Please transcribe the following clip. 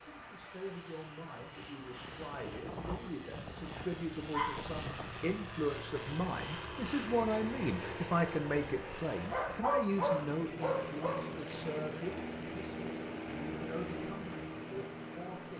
Disturbing your mind that you describe it as really that's attributable to some influence of mine. This is what I mean. If I can make it plain, can I use no doubt once to serve you? This is, you know the company, the 450.